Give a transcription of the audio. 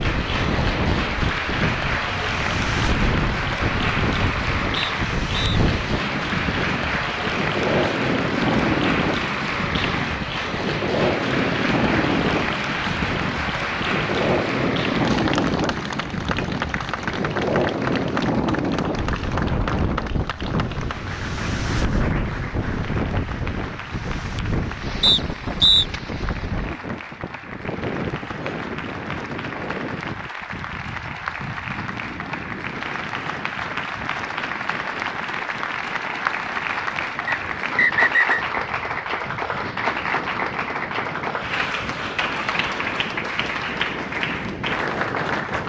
(no speech)